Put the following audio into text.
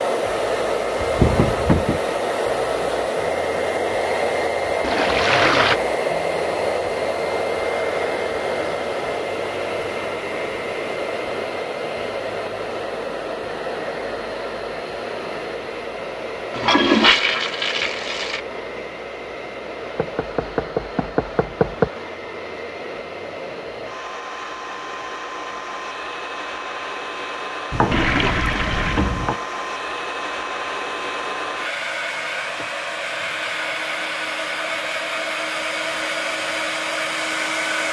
(no speech)